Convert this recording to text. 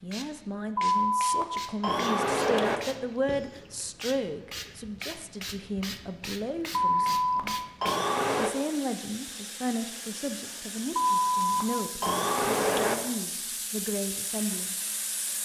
Ya's mind was in such a confused state that the word stroke suggested to him a blow from someone. The same legend has furnished the subject of an interesting note by the Great Assembly.